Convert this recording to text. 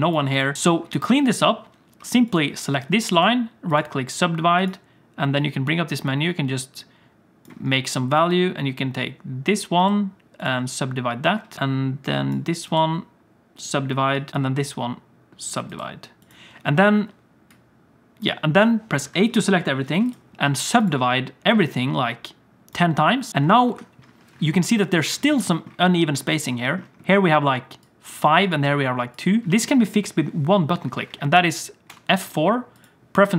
no one here. So to clean this up, simply select this line, right click subdivide, and then you can bring up this menu. You can just make some value and you can take this one and subdivide that, and then this one subdivide, and then this one subdivide. And then, yeah, and then press A to select everything and subdivide everything like 10 times. And now you can see that there's still some uneven spacing here. Here we have like 5 and there we have like 2. This can be fixed with one button click, and that is F4, preference